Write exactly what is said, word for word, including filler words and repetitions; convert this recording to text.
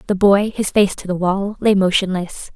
The boy, his face to the wall, lay motionless.